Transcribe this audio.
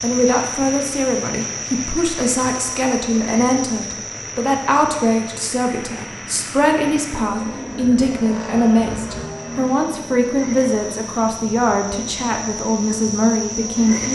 and without further ceremony, he pushed aside the skeleton and entered. But that outraged servitor sprang in his path, indignant and amazed. Her once frequent visits across the yard to chat with old Mrs. Murray became